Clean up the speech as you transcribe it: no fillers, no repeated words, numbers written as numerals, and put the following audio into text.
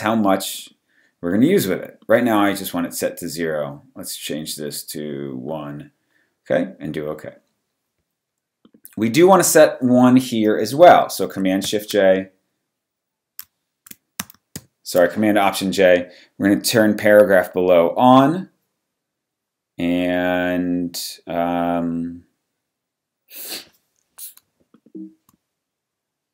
how much we're going to use with it. Right now I just want it set to 0. Let's change this to 1. Okay, and do OK. We do want to set 1 here as well. So Command-Option-J. We're going to turn paragraph below on. And